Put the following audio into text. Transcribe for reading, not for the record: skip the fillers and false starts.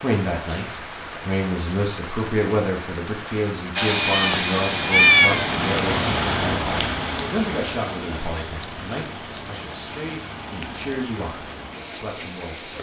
Rain that night. Rain was the most appropriate weather for the brick fields and field farms and yards of old trucks and railroad company. Winter got shot within the polytechnic. At night, I shall stray in the cheery yard, swept and moist.